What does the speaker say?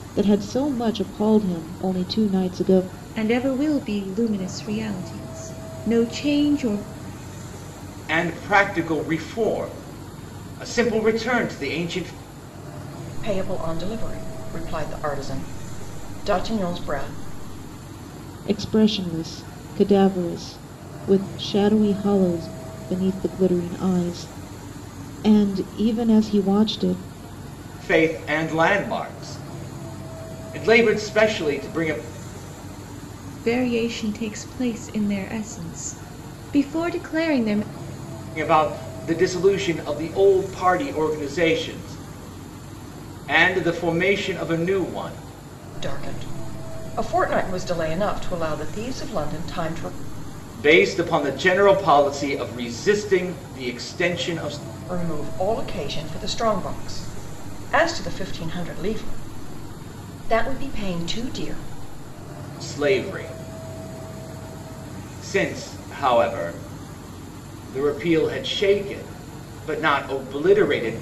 that had so much appalled him only 2 nights ago. And ever will be luminous realities. No change or... And practical reform. A simple return to the ancient... Payable on delivery, replied the artisan. D'Artagnan's breath. Expressionless, cadaverous, with shadowy hollows beneath the glittering eyes. And even as he watched it... Faith and landmarks. It labored specially to bring a... Variation takes place in their essence. Before declaring them... About the dissolution of the old party organizations and the formation of a new one. Darkened. A fortnight was delay enough to allow the thieves of London time to... Based upon the general policy of resisting the extension of... Remove all occasion for the strongbox. As to the 1,500 livres, that would be paying too dear. Slavery. Since, however, the repeal had shaken, but not obliterated